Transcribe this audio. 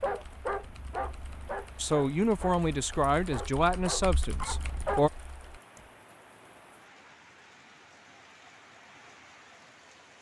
so uniformly described as gelatinous substance, or